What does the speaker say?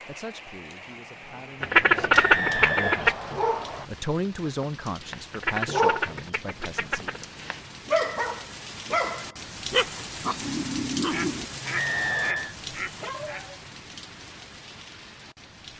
At such period, he was a pattern of atoning to his own conscience for past shortcomings by peasancy.